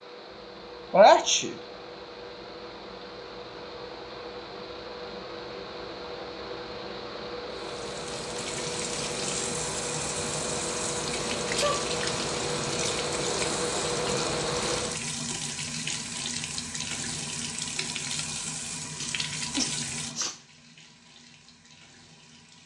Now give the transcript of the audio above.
Arte?